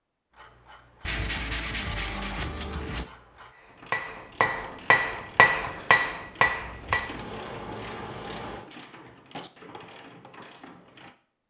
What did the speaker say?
(no speech)